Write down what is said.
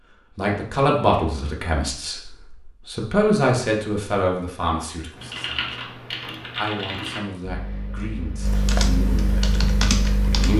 like the coloured bottles at a chemist's. Suppose I said to a fellow of the Pharmaceutical Society, I want some of that green stuff. You